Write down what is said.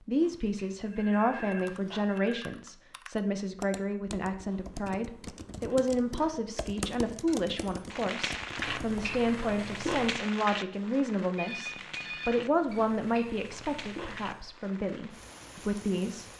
"These pieces have been in our family for generations," said Mrs. Gregory with an accent of pride. It was an impulsive speech, and a foolish one, of course, from the standpoint of sense and logic and reasonableness, but it was one that might be expected, perhaps, from Billy. With these,